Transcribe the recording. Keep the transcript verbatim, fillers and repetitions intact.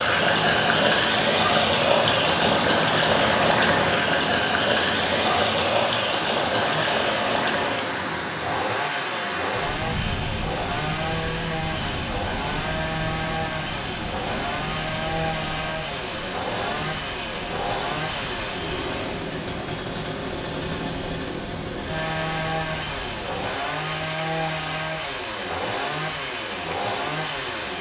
(no speech)